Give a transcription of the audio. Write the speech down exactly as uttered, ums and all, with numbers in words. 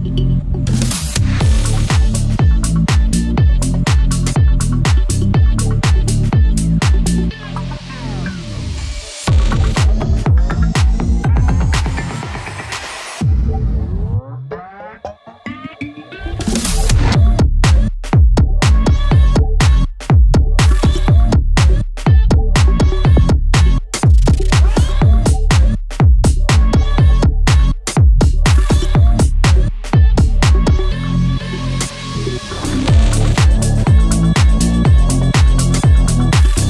(no speech)